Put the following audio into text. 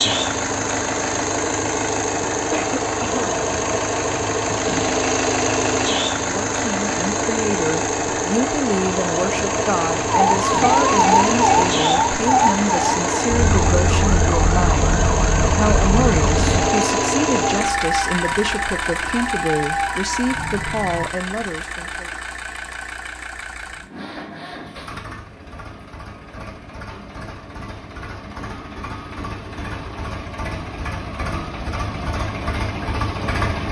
You believe and worship God, and as far as man is able, pay him the sincere devotion of your mind. How Honorius, who succeeded Justus in the bishopric of Canterbury, received for Paul and letters from Pope.